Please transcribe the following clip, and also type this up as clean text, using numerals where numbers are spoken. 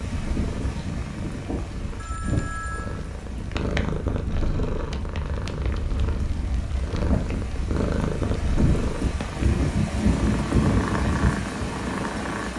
(no speech)